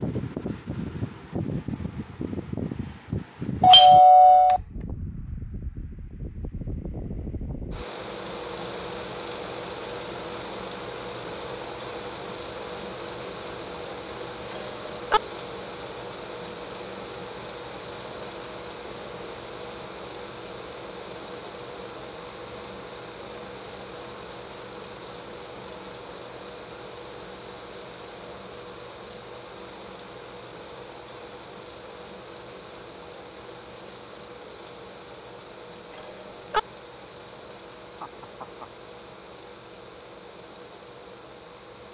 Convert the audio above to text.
(no speech)